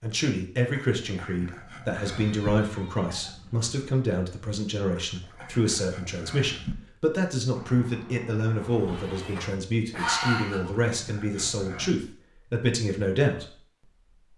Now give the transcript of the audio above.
And truly, every Christian creed that has been derived from Christ must have come down to the present generation through a certain transmission. But that does not prove that it alone of all that has been transmuted, excluding all the rest, can be the sole truth, admitting of no doubt.